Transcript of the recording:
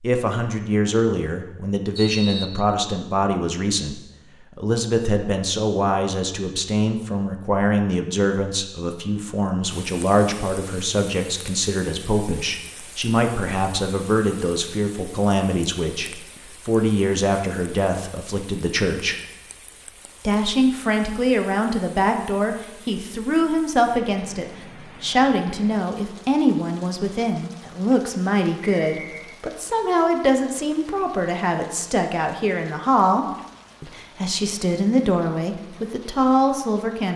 If 100 years earlier, when the division in the Protestant body was recent, Elizabeth had been so wise as to abstain from requiring the observance of a few forms which a large part of her subjects considered as popish, she might perhaps have averted those fearful calamities which, 40 years after her death, afflicted the Church. Dashing frantically around to the back door, he threw himself against it, shouting to know if anyone was within. It looks mighty good, but somehow it doesn't seem proper to have it stuck out here in the hall. As she stood in the doorway with the tall silver candle,